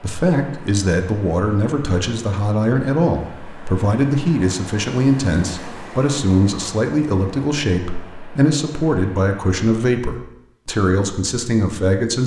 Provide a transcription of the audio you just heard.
The fact is that the water never touches the hot iron at all, provided the heat is sufficiently intense, but assumes a slightly elliptical shape and is supported by a cushion of vapor. Materials consisting of faggots and